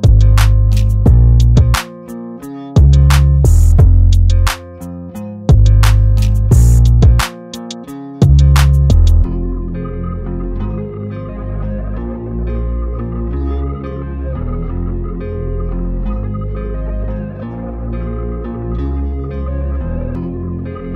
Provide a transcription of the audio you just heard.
(no speech)